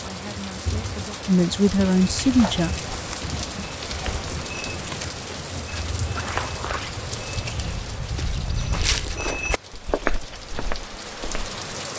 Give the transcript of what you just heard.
with her own signature.